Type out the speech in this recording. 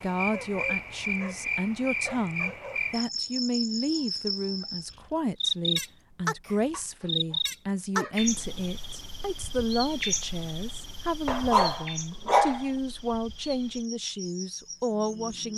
Guard your actions and your tongue, that you may leave the room as quietly and gracefully as you enter it. The larger chairs have a lower one to use while changing the shoes or washing